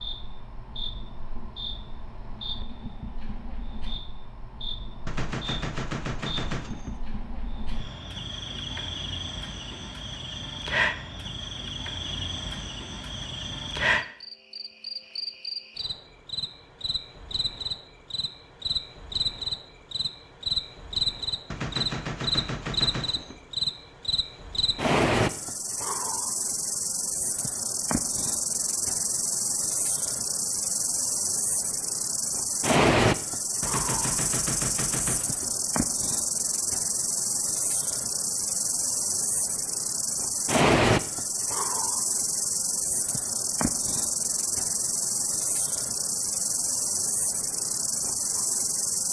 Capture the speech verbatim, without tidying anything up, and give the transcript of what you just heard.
(no speech)